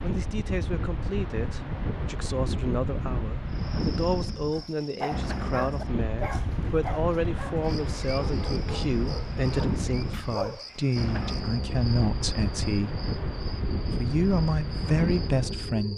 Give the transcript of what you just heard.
When these details were completed, which exhausted another hour, the door was opened and the anxious crowd of men, who had already formed themselves into a queue, entered in single file. Indeed, I cannot, Hetty. For you are my very best friend.